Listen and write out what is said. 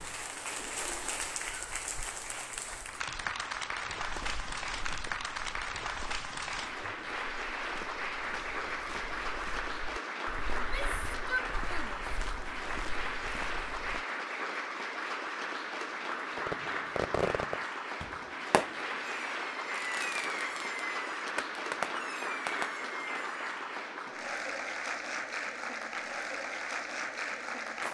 (no speech)